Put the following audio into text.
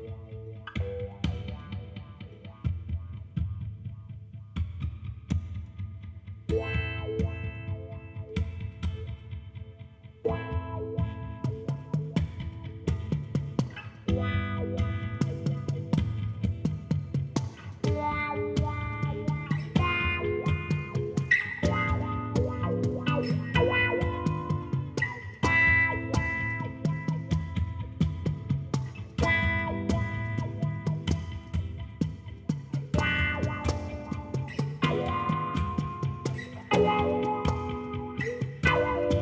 (no speech)